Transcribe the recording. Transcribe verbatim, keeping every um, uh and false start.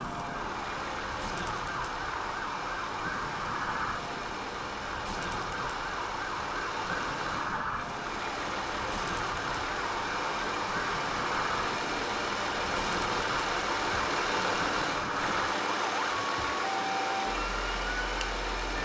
(no speech)